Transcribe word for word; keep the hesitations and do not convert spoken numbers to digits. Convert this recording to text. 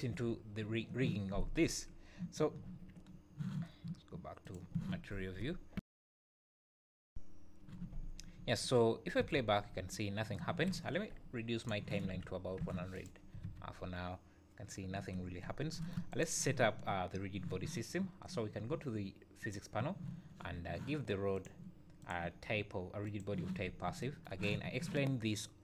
into the rig rigging of this. So let's go back to material view. Yes, so if I play back, you can see nothing happens. Uh, let me reduce my timeline to about one hundred uh, for now. You can see nothing really happens. Uh, let's set up uh, the rigid body system. Uh, so we can go to the physics panel and uh, give the rod a type of a rigid body of type passive. Again, I explained this